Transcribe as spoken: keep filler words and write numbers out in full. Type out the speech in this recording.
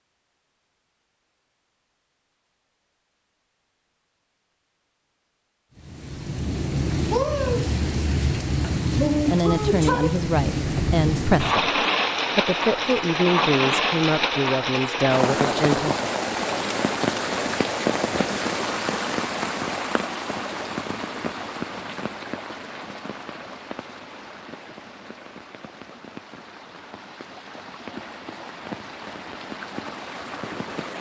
and an attorney on his right, and presto. But the fitful evening breeze came up through Redmond's Dell with a gentle